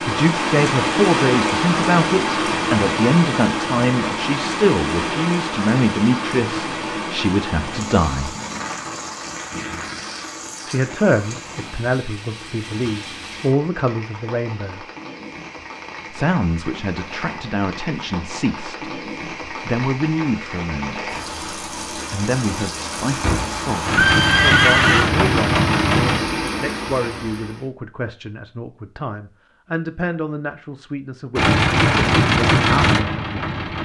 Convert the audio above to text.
The Duke gave her 4 days to think about it, and at the end of that time, if she still refused to marry Demetrius, she would have to die. She had turned, if Penelope was to be believed, all the colours of the rainbow. Sounds which had attracted our attention ceased, then were renewed for a moment, and then we heard stifled sobs. Next worries you with an awkward question at an awkward time, and depend on the natural sweetness of which